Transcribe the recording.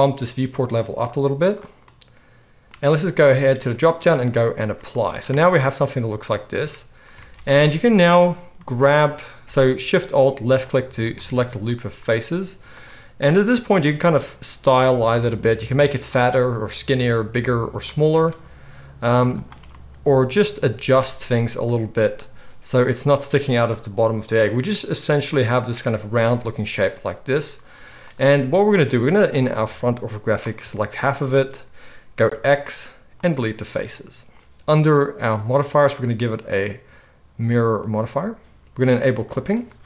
Bump this viewport level up a little bit. And let's just go ahead to the drop down and go and apply. So now we have something that looks like this. And you can now grab, so Shift Alt left click to select the loop of faces. And at this point you can kind of stylize it a bit. You can make it fatter or skinnier, bigger or smaller, or just adjust things a little bit so it's not sticking out of the bottom of the egg. We just essentially have this kind of round looking shape like this. And what we're going to do, we're going to, in our front orthographic, select half of it, go X and delete the faces. Under our modifiers, we're going to give it a mirror modifier. We're going to enable clipping.